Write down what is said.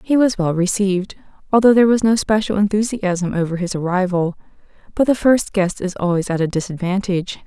He was well received, although there was no special enthusiasm over his arrival, but the first guest is always at a disadvantage,